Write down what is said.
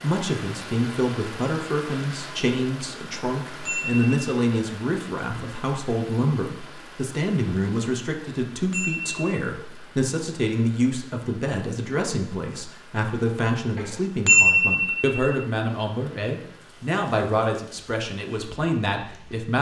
much of it being filled with butter firkins, chains, a trunk, and the miscellaneous riffraff of household lumber. The standing room was restricted to 2 feet square, necessitating the use of the bed as a dressing place, after the fashion of a sleeping car bunk. You've heard of Madame Ombre, eh? Now, by Roddy's expression, it was plain that, if